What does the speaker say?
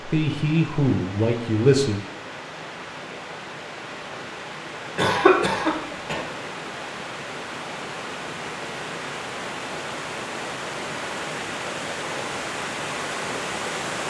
Be he who, like Ulysses,